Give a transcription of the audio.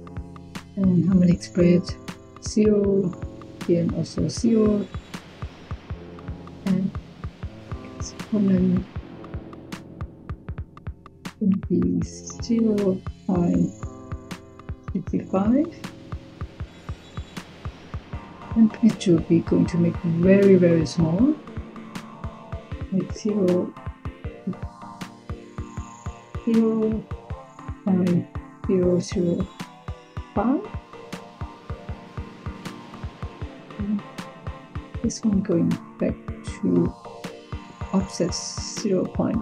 and harmonic spread 0, here also 0, and exponent would be 0.65. Amplitude we're going to make very, very small, like 0.05. This one going back to offset 0.5.